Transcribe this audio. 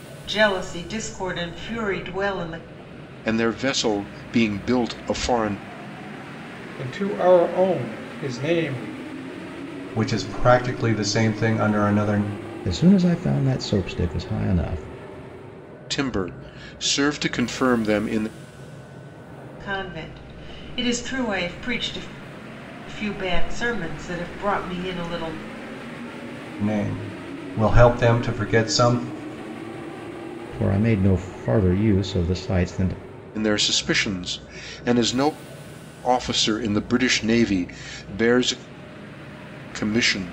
Jealousy, discord, and fury dwell in the... And their vessel being built of foreign... And to our own, his name... Which is practically the same thing under another... As soon as I found that soap stick was high enough... Timber served to confirm them in the... Convent. It is true I have preached a few bad sermons that have brought me in a little... Name will help them to forget some... For I made no farther use of the sights than... In their suspicions, and as no officer in the British Navy bears commission